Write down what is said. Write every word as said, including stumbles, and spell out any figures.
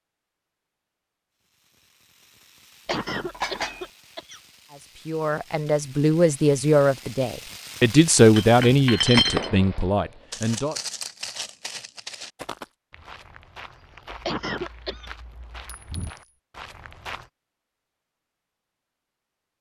As pure and as blue as the azure of the day. It did so without any attempt at being polite, and Dot...